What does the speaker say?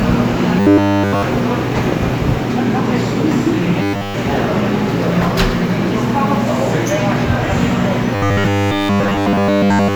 (no speech)